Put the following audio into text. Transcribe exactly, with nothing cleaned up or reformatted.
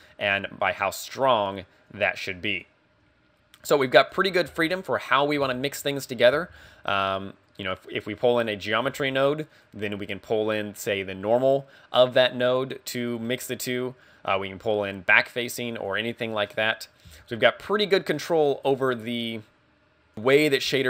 and by how strong that should be. So we've got pretty good freedom for how we want to mix things together. Um, you know, if, if we pull in a geometry node, then we can pull in, say, the normal of that node to mix the two. Uh, we can pull in back-facing or anything like that. So we've got pretty good control over the way that shaders